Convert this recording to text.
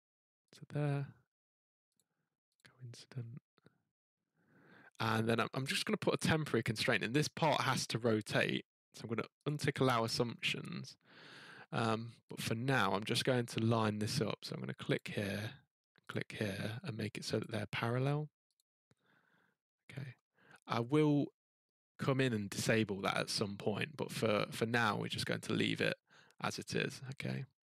So there, coincident. And then I'm just going to put a temporary constraint, and this part has to rotate. So I'm going to untick allow assumptions. But for now, I'm just going to line this up. So I'm going to click here, and make it so that they're parallel. Okay. I will come in and disable that at some point, but for now, we're just going to leave it as it is. Okay.